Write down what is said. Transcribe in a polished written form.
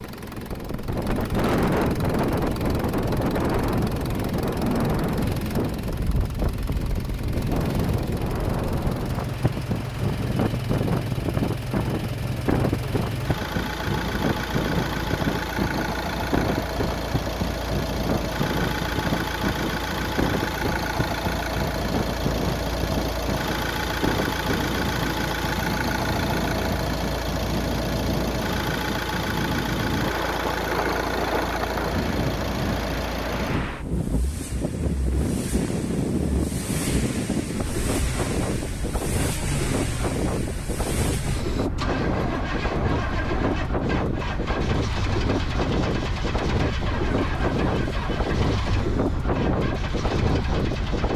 (no speech)